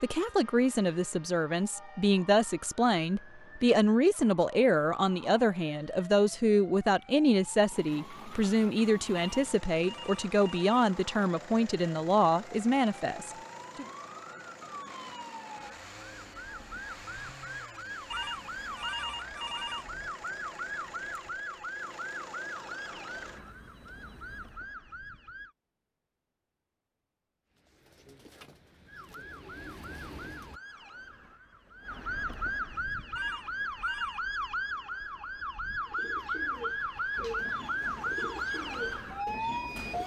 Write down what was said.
The Catholic reason of this observance being thus explained, the unreasonable error, on the other hand, of those who, without any necessity, presume either to anticipate or to go beyond the term appointed in the law is manifest.